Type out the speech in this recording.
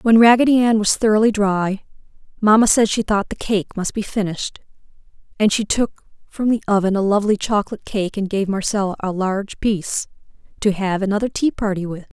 When Raggedy Ann was thoroughly dry, Mama said she thought the cake must be finished, and she took from the oven a lovely chocolate cake and gave Marcella a large piece to have another tea party with.